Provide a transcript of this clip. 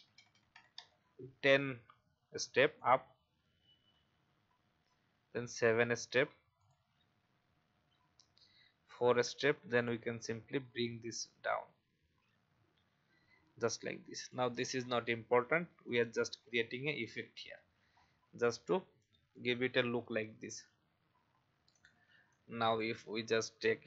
10 step up, then 7 step, 4 step, then we can simply bring this down just like this. Now this is not important, we are just creating a effect here just to give it a look like this. Now if we just take